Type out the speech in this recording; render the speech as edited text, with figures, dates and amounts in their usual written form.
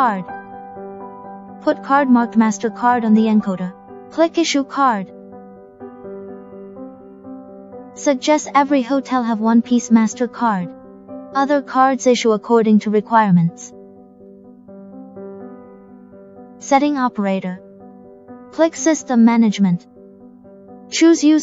card. Put card marked MasterCard on the encoder. Click Issue Card. Suggest every hotel have one-piece MasterCard. Other cards issue according to requirements. Setting Operator. Click System Management. Choose Use